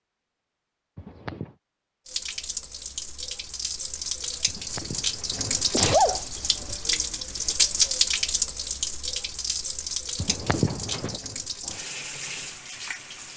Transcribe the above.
(no speech)